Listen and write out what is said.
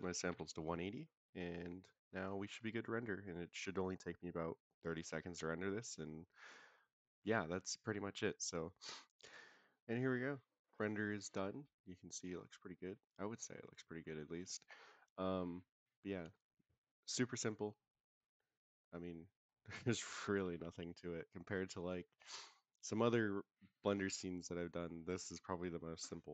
my samples to 180, and now we should be good to render, and it should only take me about 30 seconds to render this, and yeah, that's pretty much it. So, and here we go. Render is done. You can see it looks pretty good. I would say it looks pretty good, at least. Yeah, super simple. I mean, there's really nothing to it compared to like some other Blender scenes that I've done. This is probably the most simple.